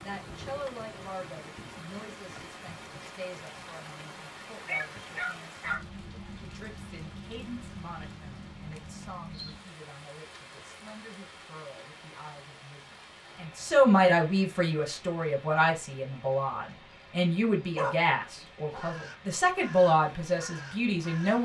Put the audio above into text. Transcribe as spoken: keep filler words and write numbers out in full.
That cello-like largo, noiseless suspension, stays up for a moment and foot largo. It drips in cadenced monotone, and its song is repeated on the lips of the slender hoop girl with the eyes of movement. And so might I weave for you a story of what I see in the ballade, and you would be aghast or puzzled. The second ballade possesses beauties in no